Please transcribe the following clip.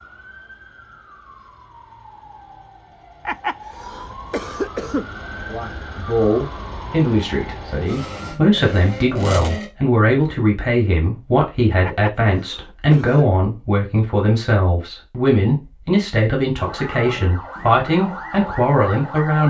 Ball, Hindley Street, see? Most of them did well and were able to repay him what he had advanced and go on working for themselves. Women in a state of intoxication, fighting and quarrelling around